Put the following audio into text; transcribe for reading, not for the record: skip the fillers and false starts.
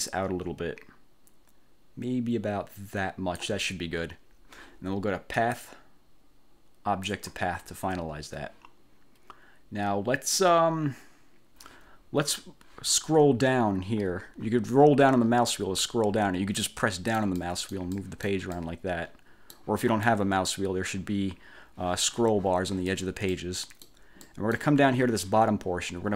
out a little bit. Maybe about that much. That should be good. And then we'll go to path, object to path to finalize that. Now let's scroll down here. You could roll down on the mouse wheel to scroll down. You could just press down on the mouse wheel and move the page around like that. Or if you don't have a mouse wheel, there should be scroll bars on the edge of the pages. And we're going to come down here to this bottom portion. We're going